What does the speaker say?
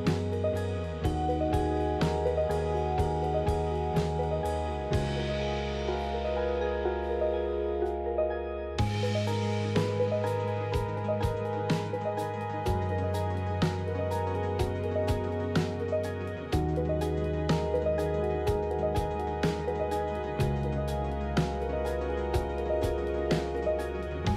(no speech)